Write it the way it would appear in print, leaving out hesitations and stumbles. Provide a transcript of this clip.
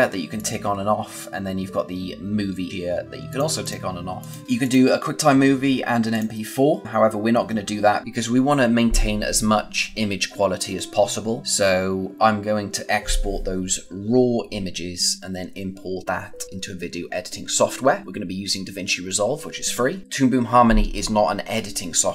that you can tick on and off, and then you've got the movie here that you can also tick on and off. You can do a QuickTime movie and an MP4. However, we're not going to do that because we want to maintain as much image quality as possible. So I'm going to export those raw images and then import that into a video editing software. We're going to be using DaVinci Resolve, which is free. Toon Boom Harmony is not an editing software.